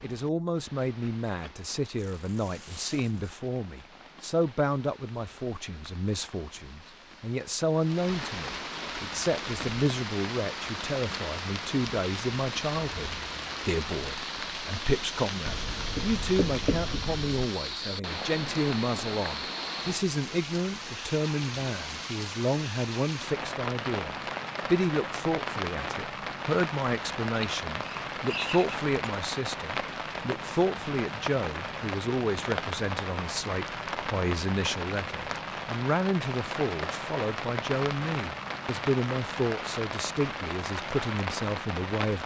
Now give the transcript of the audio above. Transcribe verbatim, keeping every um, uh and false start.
It has almost made me mad to sit here of a night and see him before me, so bound up with my fortunes and misfortunes, and yet so unknown to me, except as the miserable wretch who terrified me two days in my childhood. Dear boy, and Pip's comrade, you two may count upon me always, having a genteel muzzle on. This is an ignorant, determined man who has long had one fixed idea. Biddy looked thoughtfully at it, heard my explanation, looked thoughtfully at my sister, looked thoughtfully at Joe, who was always represented on the slate by his initial letter, and ran into the forge, followed by Joe and me. Has been in my thoughts so distinctly as his putting himself in the way of